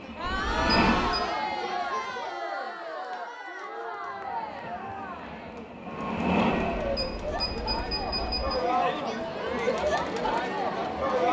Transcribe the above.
(no speech)